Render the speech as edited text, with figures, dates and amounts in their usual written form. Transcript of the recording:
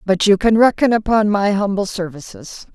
but you can reckon upon my humble services.